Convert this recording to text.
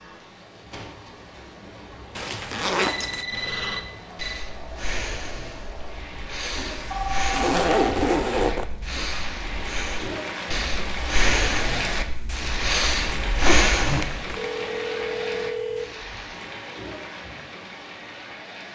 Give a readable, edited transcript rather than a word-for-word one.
(no speech)